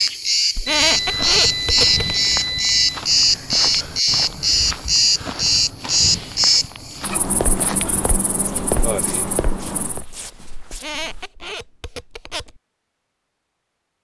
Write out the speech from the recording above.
(no speech)